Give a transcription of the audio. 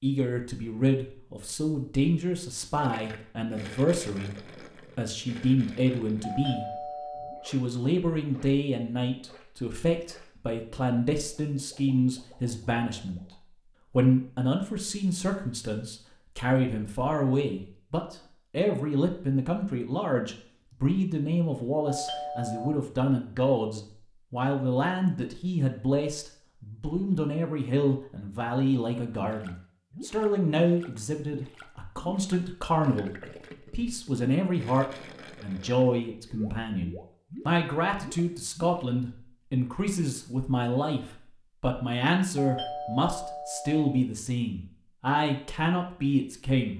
eager to be rid of so dangerous a spy and adversary as she deemed Edwin to be, she was labouring day and night to effect by clandestine schemes his banishment, when an unforeseen circumstance carried him far away. But every lip in the country at large breathed the name of Wallace as they would have done at God's, while the land that he had blessed bloomed on every hill and valley like a garden. Stirling now exhibited a constant carnival. Peace was in every heart, and joy its companion. My gratitude to Scotland increases with my life, but my answer must still be the same. I cannot be its king.